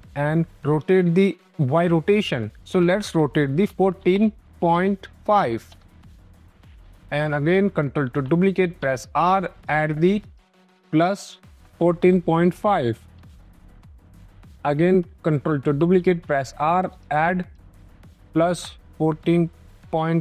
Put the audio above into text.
and rotate the Y rotation. So let's rotate the 14.5. And again, Control to duplicate, press R, add the plus 14.5. Again, Control to duplicate, press R, add plus 14.5.